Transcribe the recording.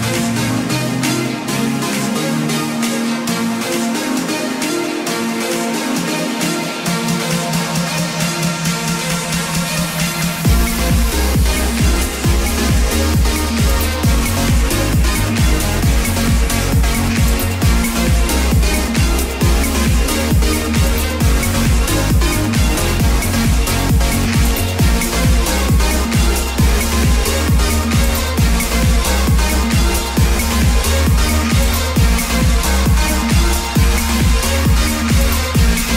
(no speech)